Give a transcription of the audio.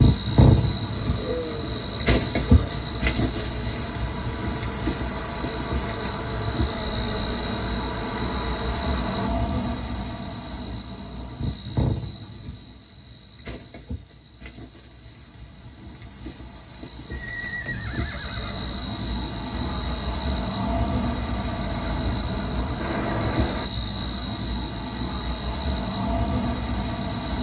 (no speech)